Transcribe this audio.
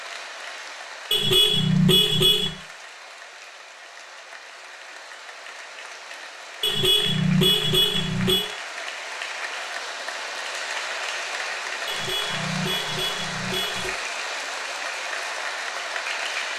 (no speech)